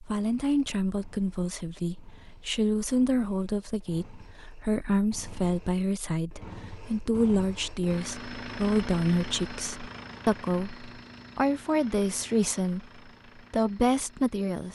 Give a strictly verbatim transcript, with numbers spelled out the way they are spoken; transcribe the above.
Valentine trembled convulsively. She loosened her hold of the gate. Her arms fell by her side, and two large tears rolled down her cheeks. The co, or for this reason, the best materials